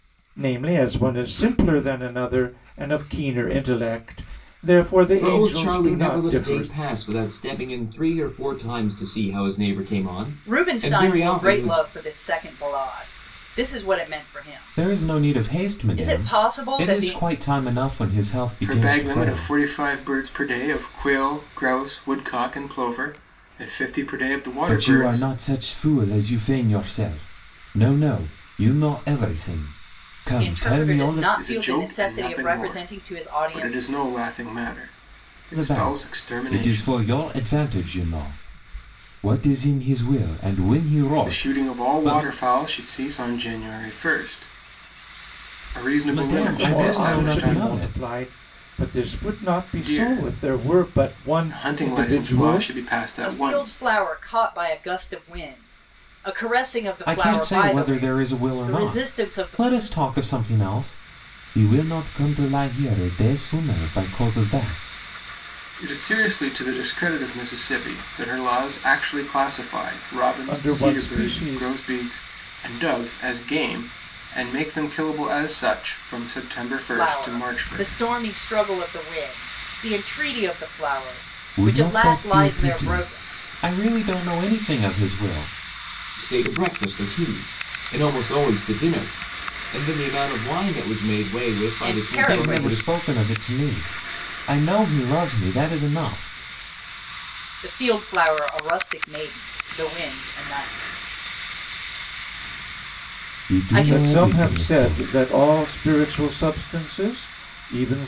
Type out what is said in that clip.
namely, as one is simpler than another and of keener intellect. Therefore the angels old Charlie do not never let differ. A day pass without stepping in 3 or 4 times to see how his neighbor came on. Rubinstein had great love for this second ballade. This is what it meant for him. There is no need of haste, madame. Is it possible that it is quite time enough when his health begins to fail. Her bag limit of 45 birds per day of quail, grouse, woodcock, and plover, and 50 per day of the water birds. But you are not such fool as you feign yourself. No, no, you know everything. Come, the interpreter does not feel the necessity of representing to his audience. But it is no laughing matter. It spells extermination. It is for your advantage, you know. What is in his will, and when he wrought. The shooting of all waterfowl should cease on January 1st. A reasonable limit should be established on multiplied, but this would not be so if there were but one hunting license law should be passed at once. A field flower caught by a gust of wind. A caressing of the flower by the wind. I can't say whether there is a will or not. Resistance of the... Let us talk of something else. He will not come to lie here a day sooner because of that. It is seriously to the discredit of Mississippi that her laws actually classify robins, cedarbirds, grosbeaks, and doves as game, and make them killable as such from September 1st to March 1st. The stormy struggle of the wind, the entreaty of the flower, which at last lies there broken. I really don't know anything of his will. Stay to breakfast or tea, and almost always to dinner, and then the amount of wine that was made way with by the 2 He has never spoken of it to me. I know he loves me, that is enough. The field flower, a rustic maiden, the wind, a night. Some have said that all spiritual substances, even